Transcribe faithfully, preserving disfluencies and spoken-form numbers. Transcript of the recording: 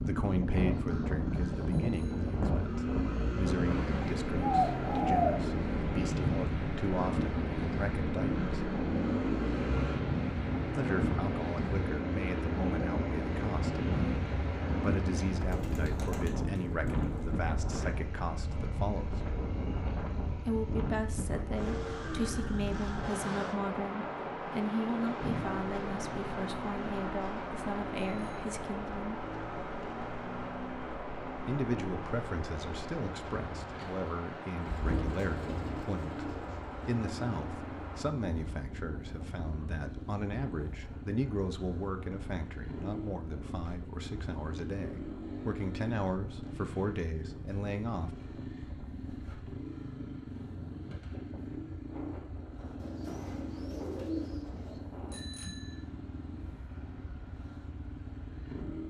The coin paid for the drink is the beginning of the expense. Misery, disgrace, degeneracy, bestiality, too often reckoned items. Pleasure from alcoholic liquor may at the moment outweigh the cost in money, but a diseased appetite forbids any reckoning of the vast psychic cost that follows. It will be best, said they, to seek Mabon, cousin of Modron, and he will not be found unless we first find Abel, the son of Aer, his kinsman. Individual preferences are still expressed, however, in regularity of employment. In the South, some manufacturers have found that, on an average, the Negroes will work in a factory not more than five or six hours a day, working ten hours for four days and laying off.